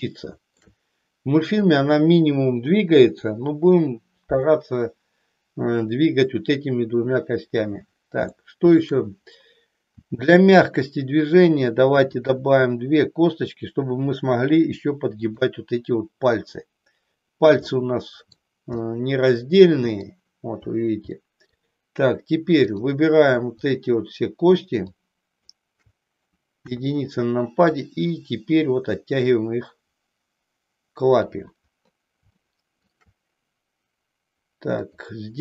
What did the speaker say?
птица. В мультфильме она минимум двигается, но будем стараться двигать вот этими двумя костями. Так, что еще? Для мягкости движения давайте добавим 2 косточки, чтобы мы смогли еще подгибать вот эти вот пальцы. Пальцы у нас нераздельные, вот вы видите. Так, теперь выбираем вот эти вот все кости, единицы на нампаде, и теперь вот оттягиваем их к лапе. Так,